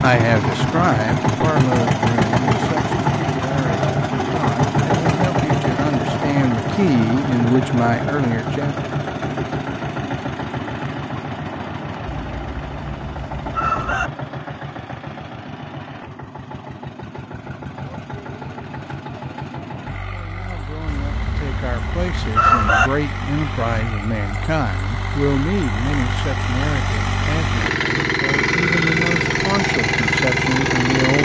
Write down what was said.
I have described Barlow's dream as such peculiarity and will help you to understand the key in which my earlier chapter. Growing up to take our places in the great enterprise of mankind will need many such narratives as even the most partial conceptions in the old